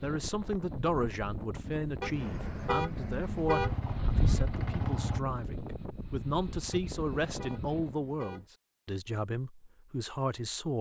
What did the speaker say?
there is something that Dorigen would fain achieve, and, therefore, hath he set the people striving, with none to cease or rest in all the worlds. It is Jabim, whose heart is sore